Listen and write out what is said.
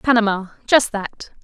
Panama, just that.